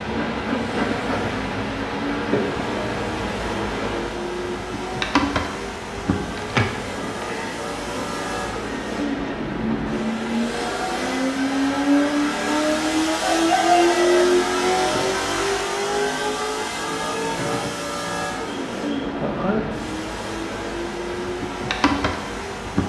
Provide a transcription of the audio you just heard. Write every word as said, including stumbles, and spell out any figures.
(no speech)